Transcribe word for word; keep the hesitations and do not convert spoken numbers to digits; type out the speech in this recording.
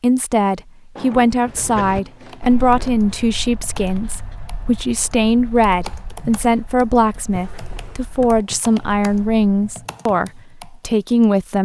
Instead, he went outside and brought in two sheepskins, which he stained red and sent for a blacksmith to forge some iron rings, or, taking with them